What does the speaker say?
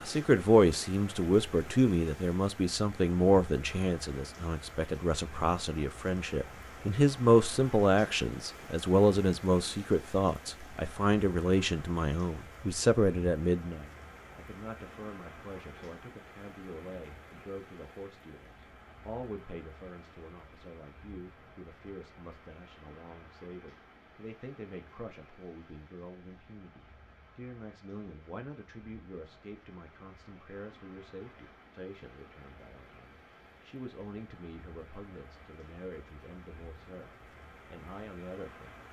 A secret voice seems to whisper to me that there must be something more than chance in this unexpected reciprocity of friendship. In his most simple actions, as well as in his most secret thoughts, I find a relation to my own. We separated at midnight. I could not defer my pleasure, so I took a cabriolet and drove to the horse dealer's. All would pay deference to an officer like you, with a fierce mustache and a long saber. They think they may crush a poor weeping girl with impunity. Dear Maximilian, why not attribute your escape to my constant prayers for your safety? Returned Valentine. She was owning to me her repugnance to the marriage with M. de Morcerf, and I, on the other hand,